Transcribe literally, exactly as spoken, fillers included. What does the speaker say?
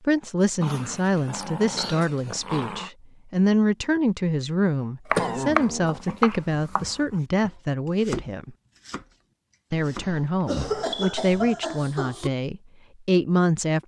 Prince listened in silence to this startling speech, and then returning to his room, set himself to think about the certain death that awaited him. Their return home, which they reached one hot day, eight months after